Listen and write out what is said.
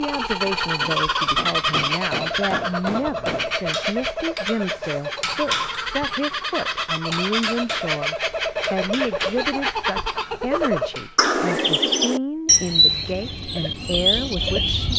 The observation is though to be called to him now, that never since Mr. Dimmesdale first set his foot on the New England shore had he exhibited such energy as was seen in the gait and air with which